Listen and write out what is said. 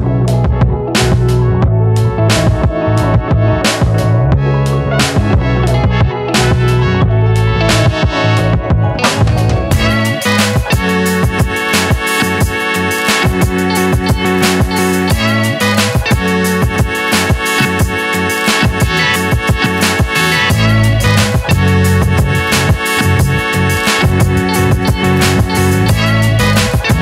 (no speech)